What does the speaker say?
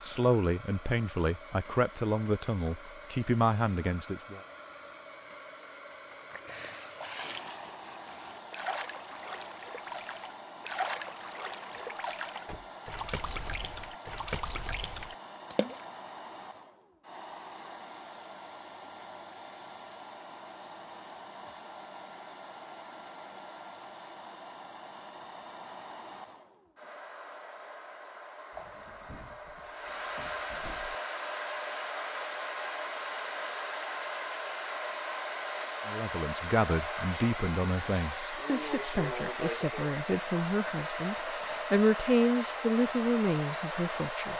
Slowly and painfully I crept along the tunnel, keeping my hand against its wall. Malevolence gathered and deepened on her face. Mrs. Fitzpatrick is separated from her husband and retains the little remains of her fortune.